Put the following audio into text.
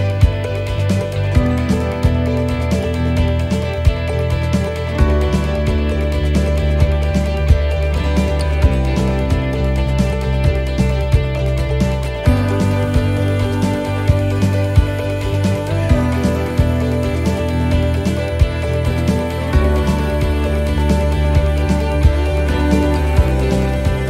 (no speech)